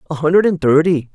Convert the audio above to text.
130.